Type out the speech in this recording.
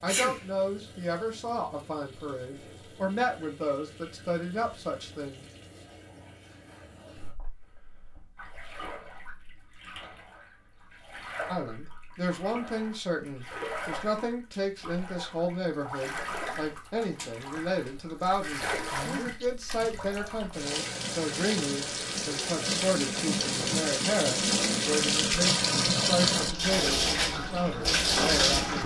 I don't know if he ever saw a fine parade, or met with those that studied up such things. Island. There's one thing certain. There's nothing takes in this whole neighborhood like anything related to the Bowden. It's a good sight better company, so dreamy, than such sordid people as Mary Harris, where the slice of potatoes into the powder,